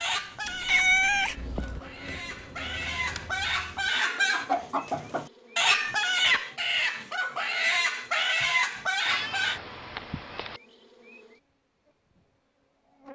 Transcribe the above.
(no speech)